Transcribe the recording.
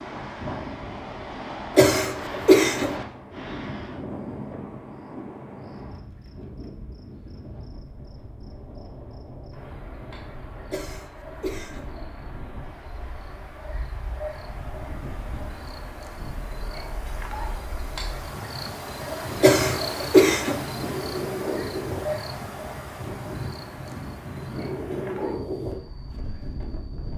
(no speech)